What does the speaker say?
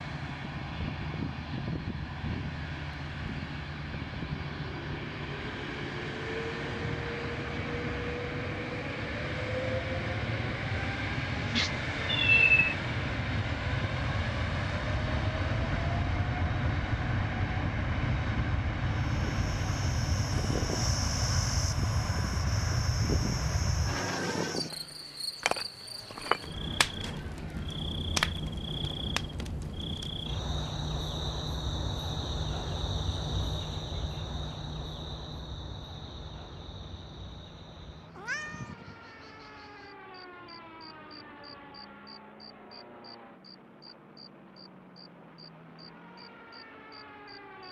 (no speech)